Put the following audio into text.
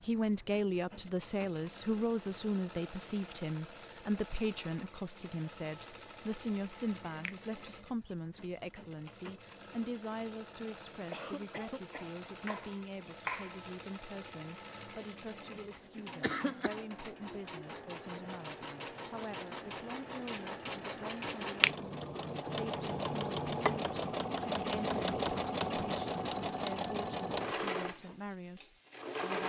He went gaily up to the sailors, who rose as soon as they perceived him, and the patron, accosting him, said, "The Señor Sindbad has left his compliments for your Excellency, and desires us to express the regret he feels at not being able to take his leave in person, but he trusts you will excuse him, as very important business calls him to Malaga. However, this long illness and this long convalescence saved him from the opportunity to enter into participation in the fair fortune of his beloved Marius.